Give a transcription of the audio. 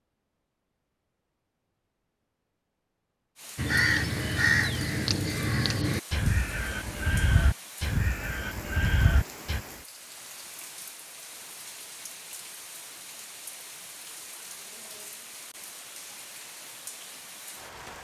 (no speech)